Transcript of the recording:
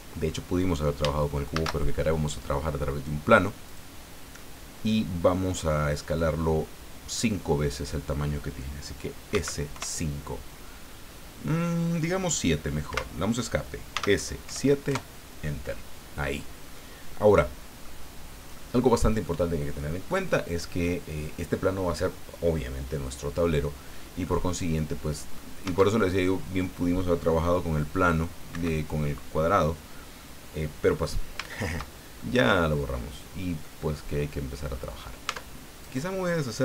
De hecho pudimos haber trabajado con el cubo, pero que caray, vamos a trabajar a través de un plano. Y vamos a escalarlo 5 veces el tamaño que tiene. Así que S5. Digamos 7 mejor. Damos escape. S7. Enter. Ahí. Ahora, algo bastante importante que hay que tener en cuenta es que este plano va a ser obviamente nuestro tablero. Y por consiguiente, pues, y por eso les decía yo, bien pudimos haber trabajado con el plano, con el cuadrado. Pero pues, ya lo borramos. Y pues que hay que empezar a trabajar. Quizá me voy a deshacer